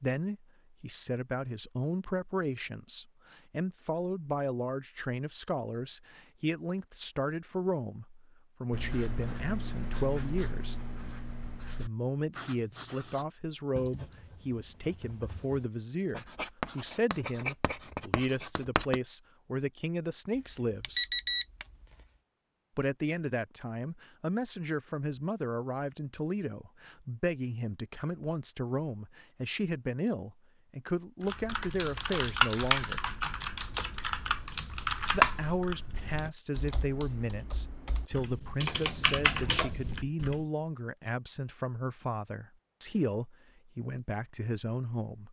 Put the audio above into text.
Then he set about his own preparations, and, followed by a large train of scholars, he at length started for Rome, from which he had been absent 12 years. The moment he had slipped off his robe, he was taken before the vizier, who said to him, "Lead us to the place where the king of the snakes lives." But at the end of that time a messenger from his mother arrived in Toledo, begging him to come at once to Rome, as she had been ill, and could look after their affairs no longer. The hours passed as if they were minutes, till the princess said that she could be no longer absent from her father. He went back to his own home,